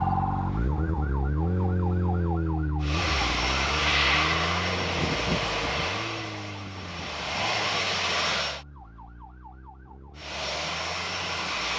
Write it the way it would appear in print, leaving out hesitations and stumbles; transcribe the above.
(no speech)